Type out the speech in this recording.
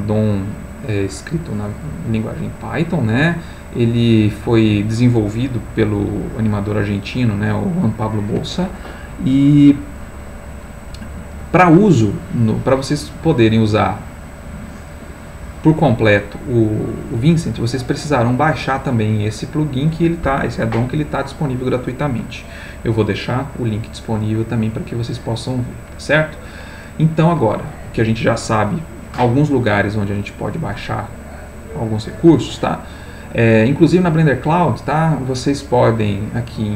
DOM é escrito na linguagem Python, né? Ele foi desenvolvido pelo animador argentino, né, o Juan Pablo Bolsa, e para uso, para vocês poderem usar por completo o Vincent, vocês precisarão baixar também esse plugin esse add-on que ele está disponível gratuitamente. Eu vou deixar o link disponível também para que vocês possam ver, tá certo? Então agora, que a gente já sabe alguns lugares onde a gente pode baixar alguns recursos, tá? Inclusive na Blender Cloud, tá? Vocês podem aqui